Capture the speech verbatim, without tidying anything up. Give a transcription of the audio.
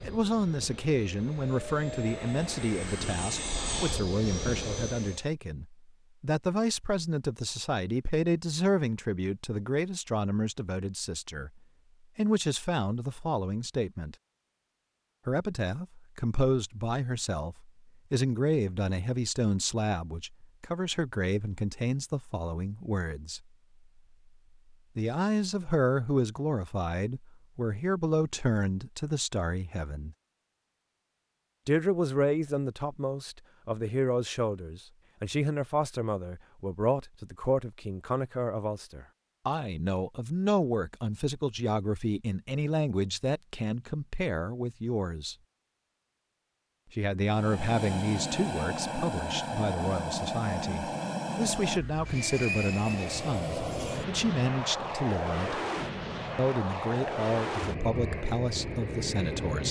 It was on this occasion, when referring to the immensity of the task which Sir William Herschel had undertaken, that the Vice President of the Society paid a deserving tribute to the great astronomer's devoted sister, in which is found the following statement. Her epitaph, composed by herself, is engraved on a heavy stone slab which covers her grave and contains the following words. The eyes of her who is glorified were here below turned to the starry heaven. Deirdre was raised on the topmost of the hero's shoulders, and she and her foster mother were brought to the court of King Connachar of Ulster. I know of no work on physical geography in any language that can compare with yours. She had the honor of having these two works published by the Royal Society. This we should now consider but a nominal sum, but she managed to liberate, held in the great hall of the public palace of the Senators.